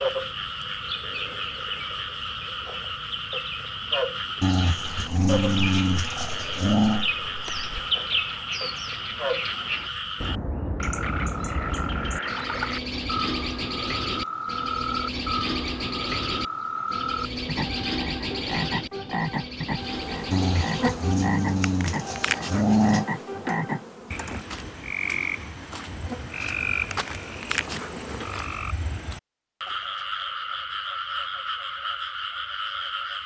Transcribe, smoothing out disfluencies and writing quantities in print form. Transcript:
(no speech)